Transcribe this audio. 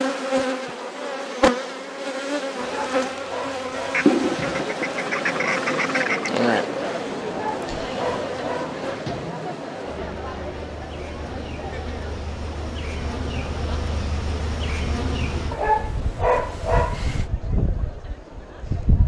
Alright.